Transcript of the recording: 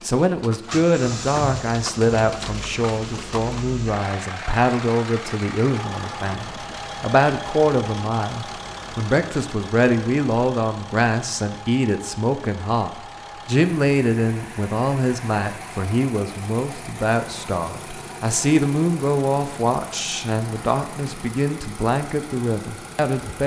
So when it was good and dark, I slid out from shore before moonrise and paddled over to the Illinois bank, about 1/4 of a mile. When breakfast was ready, we lolled on the grass and eat it smoking hot. Jim laid it in with all his might, for he was most about starved. I see the moon go off watch and the darkness begin to blanket the river.